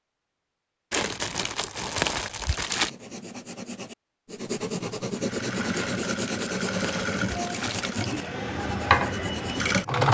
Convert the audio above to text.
(no speech)